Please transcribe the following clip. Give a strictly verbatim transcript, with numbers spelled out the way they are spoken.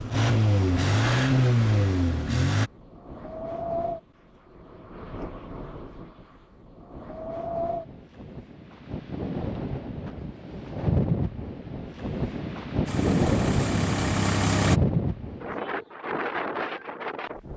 (no speech)